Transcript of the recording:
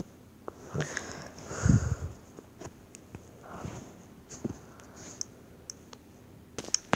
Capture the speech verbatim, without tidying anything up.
(no speech)